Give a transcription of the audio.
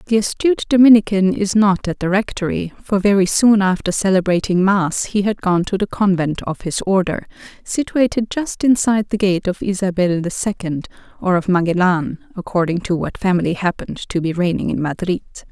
The astute Dominican is not at the rectory, for very soon after celebrating Mass he had gone to the convent of his order, situated just inside the gate of Isabel II, or of Magellan, according to what family happened to be reigning in Madrid.